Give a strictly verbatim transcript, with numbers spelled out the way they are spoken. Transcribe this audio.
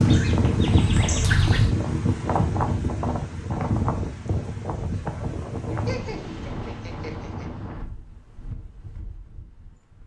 (no speech)